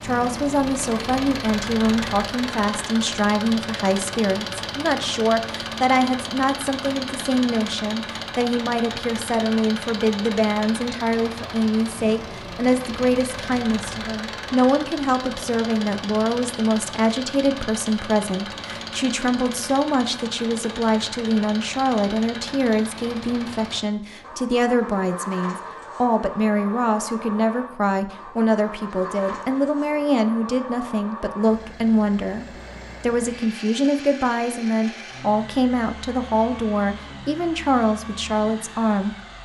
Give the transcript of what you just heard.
Charles was on the sofa in the anteroom, talking fast and striving for high spirits. I'm not sure that I had not something of the same notion, that he might appear suddenly and forbid the banns entirely for Amy's sake, and as the greatest kindness to her. No one could help observing that Laura was the most agitated person present. She trembled so much that she was obliged to lean on Charlotte, and her tears gave the infection to the other bridesmaids, all but Mary Ross, who could never cry when other people did, and little Mary Ann, who did nothing but look and wonder. There was a confusion of goodbyes, and then all came out to the hall door, even Charles with Charlotte's arm.